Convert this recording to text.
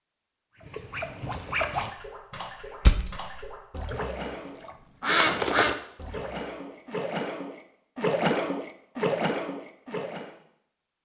(no speech)